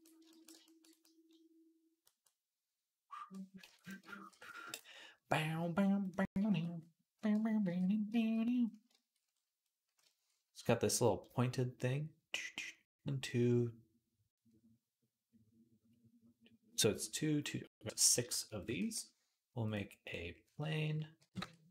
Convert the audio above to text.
It's got this little pointed thing. 1, 2. So it's 2, 6 of these. We'll make a plane.